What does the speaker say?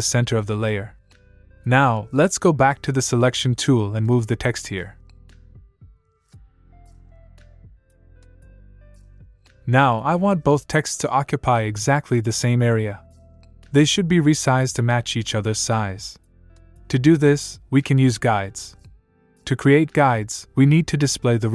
the center of the layer. Now, let's go back to the selection tool and move the text here. Now, I want both texts to occupy exactly the same area. They should be resized to match each other's size. To do this, we can use guides. To create guides, we need to display the